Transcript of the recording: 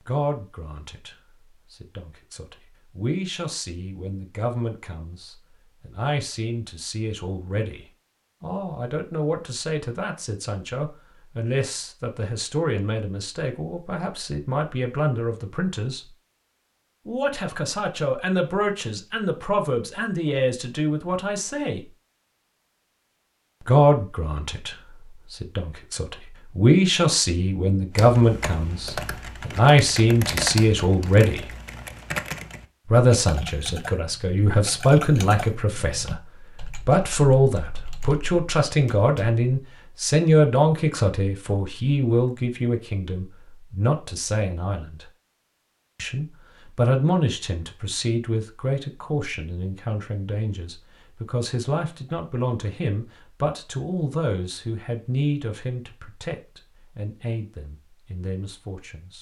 "God grant it," said Don Quixote. "We shall see when the government comes, and I seem to see it already." "Oh, I don't know what to say to that," said Sancho, "unless that the historian made a mistake, or perhaps it might be a blunder of the printers." "What have Casacho and the brooches and the proverbs and the airs to do with what I say?" "God grant it," said Don Quixote. "We shall see when the government comes, and I seem to see it already." "Brother Sancho," said Carrasco, "you have spoken like a professor, but for all that, put your trust in God and in Señor Don Quixote, for he will give you a kingdom, not to say an island," but admonished him to proceed with greater caution in encountering dangers, because his life did not belong to him, but to all those who had need of him to protect and aid them in their misfortunes.